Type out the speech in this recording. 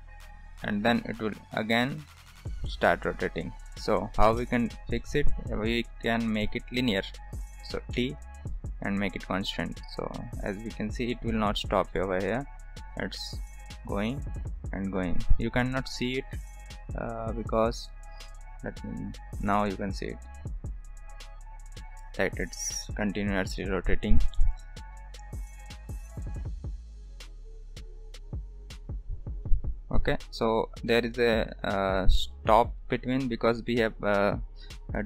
and then it will again start rotating. So how we can fix it? We can make it linear, so T, and make it constant. So as we can see, it will not stop over here, it's going and going. You cannot see it because now you can see it that it's continuously rotating. Okay, so there is a stop between, because we have